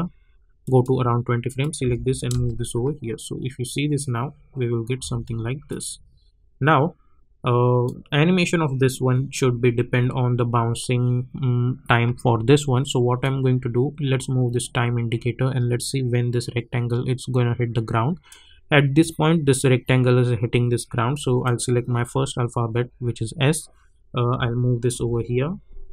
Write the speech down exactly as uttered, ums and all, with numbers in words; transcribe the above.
go to around twenty frames, select this and move this over here. So if you see this now, we will get something like this. Now uh, animation of this one should be depend on the bouncing um, time for this one. So what I'm going to do, let's move this time indicator and let's see when this rectangle it's going to hit the ground. At this point this rectangle is hitting this ground, so I'll select my first alphabet, which is S. uh, I'll move this over here